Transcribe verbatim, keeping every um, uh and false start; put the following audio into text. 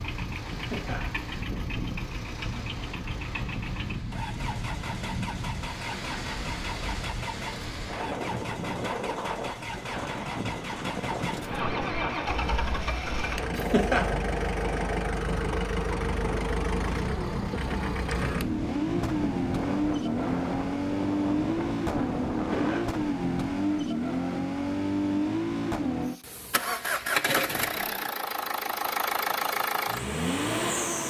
(no speech)